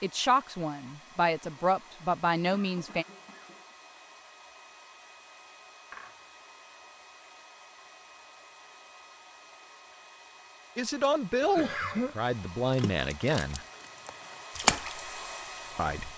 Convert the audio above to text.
It shocks one by its abrupt but by no means Is it on, Bill? Cried the blind man again.